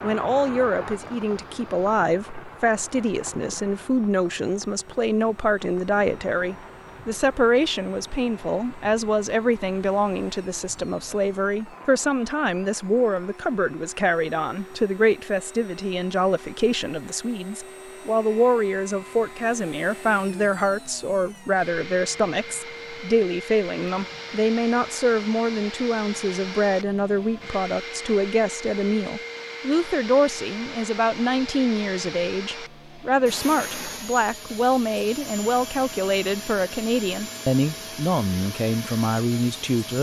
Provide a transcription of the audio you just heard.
When all Europe is eating to keep alive, fastidiousness and food notions must play no part in the dietary. The separation was painful, as was everything belonging to the system of slavery. For some time this war of the cupboard was carried on, to the great festivity and jollification of the Swedes, while the warriors of Fort Casimir found their hearts, or rather their stomachs, daily failing them. They may not serve more than 2 ounces of bread and other wheat products to a guest at a meal. Luther Dorsey is about 19 years of age. Rather smart, black, well-made, and well-calculated for a Canadian. None came from Irene's tutor.